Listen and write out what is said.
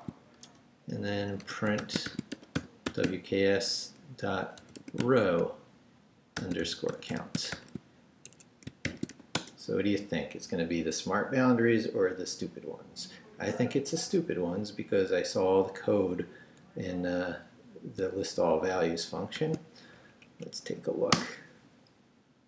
and then print wks.row_count. So what do you think? It's going to be the smart boundaries or the stupid ones? I think it's the stupid ones because I saw the code in the list all values function. Let's take a look.